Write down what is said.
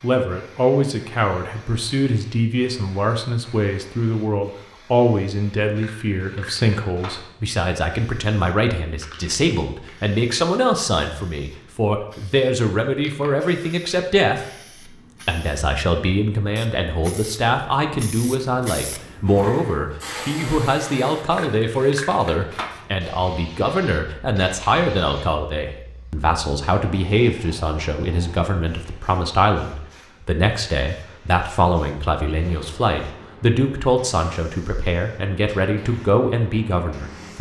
Leverett, always a coward, had pursued his devious and larcenous ways through the world, always in deadly fear of sinkholes. Besides, I can pretend my right hand is disabled and make someone else sign for me, for there's a remedy for everything except death. And as I shall be in command and hold the staff, I can do as I like. Moreover, he who has the alcalde for his father, and I'll be governor, and that's higher than alcalde. Vassals, how to behave to Sancho in his government of the promised island. The next day, that following Clavileño's flight, the Duke told Sancho to prepare and get ready to go and be governor.